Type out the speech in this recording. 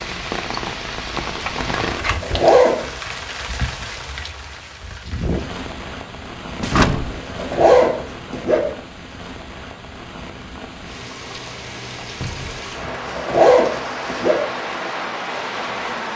(no speech)